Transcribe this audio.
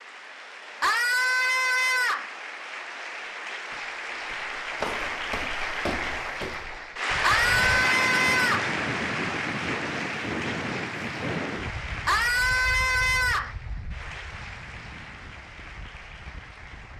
(no speech)